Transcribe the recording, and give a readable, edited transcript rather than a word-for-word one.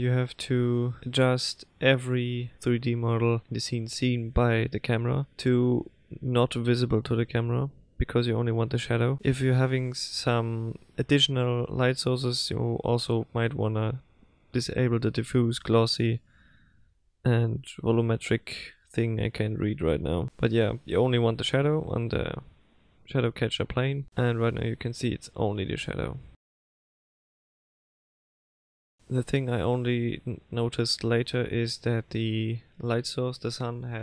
You have to adjust every 3D model in the scene seen by the camera to not visible to the camera, because you only want the shadow. If you're having some additional light sources, you also might want to disable the diffuse, glossy and volumetric thing I can't read right now. But yeah, you only want the shadow on the shadow catcher plane, and right now you can see it's only the shadow. The thing I only noticed later is that the light source, the sun, has